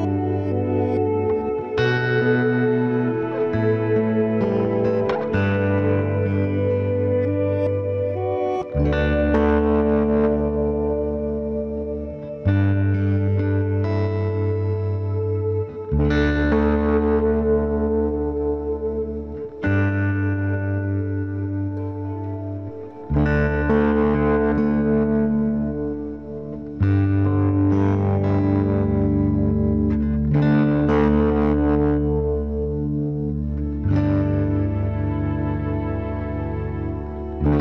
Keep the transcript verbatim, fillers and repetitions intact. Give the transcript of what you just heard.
(no speech)